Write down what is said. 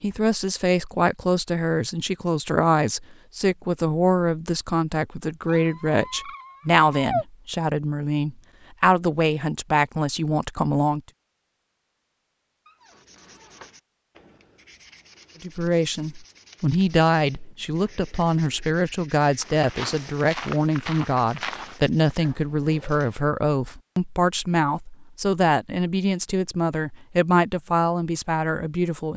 He thrust his face quite close to hers, and she closed her eyes, sick with the horror of this contact with the degraded wretch. "Now then," shouted Merlin, "out of the way, hunchback, unless you want to come along too." Vituperation. When he died, she looked upon her spiritual guide's death as a direct warning from God, that nothing could relieve her of her oath. Parched mouth, so that, in obedience to its mother, it might defile and bespatter a beautiful